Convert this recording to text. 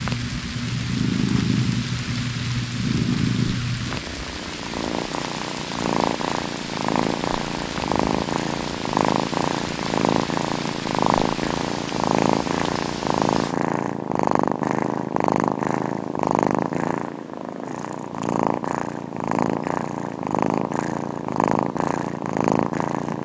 (no speech)